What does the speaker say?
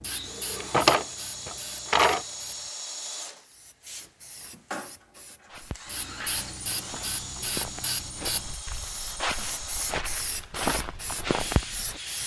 (no speech)